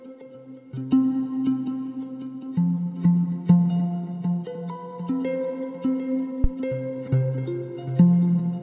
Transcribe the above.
(no speech)